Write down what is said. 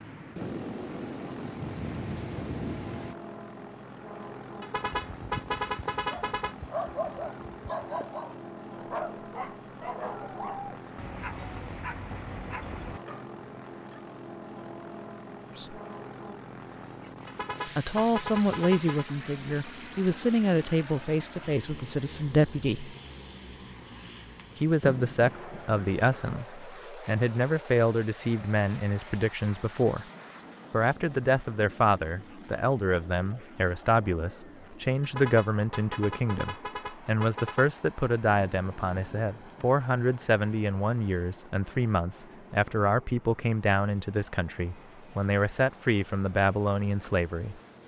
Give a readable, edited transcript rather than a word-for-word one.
A tall, somewhat lazy-looking figure, he was sitting at a table face-to-face with the citizen deputy. He was of the sect of the Essens, and had never failed or deceived men in his predictions before. For after the death of their father, the elder of them, Aristobulus, changed the government into a kingdom, and was the first that put a diadem upon his head, 471 years and 3 months after our people came down into this country, when they were set free from the Babylonian slavery.